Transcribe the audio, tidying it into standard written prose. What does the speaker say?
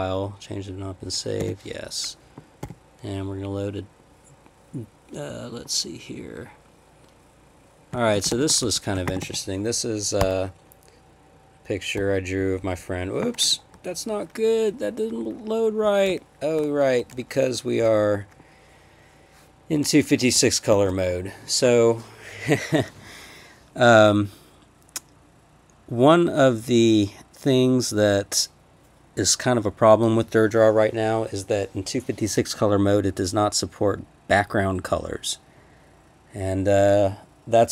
file, change it up and save, yes. And we're going to load it. Let's see here. Alright, so this was kind of interesting. This is a picture I drew of my friend. Whoops, that's not good. That didn't load right. Oh, right, because we are in 256 color mode. So, one of the things that is kind of a problem with DirDraw right now is that in 256 color mode it does not support background colors. And that's